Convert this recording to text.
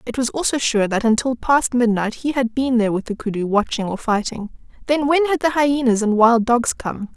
It was also sure that until past midnight he had been there with the kudu watching or fighting. Then when had the hyenas and wild dogs come?